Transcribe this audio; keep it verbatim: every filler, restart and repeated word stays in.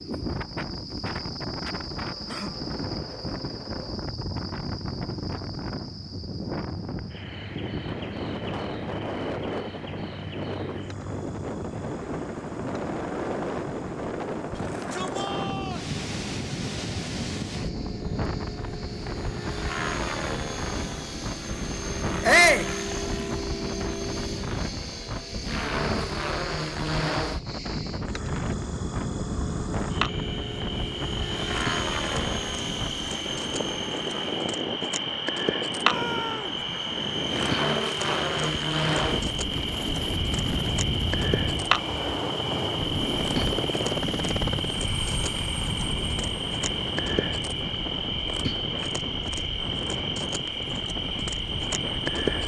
(no speech)